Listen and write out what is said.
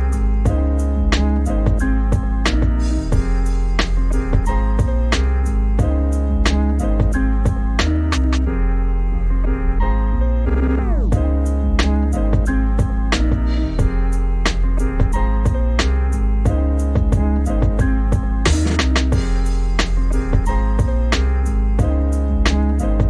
(no speech)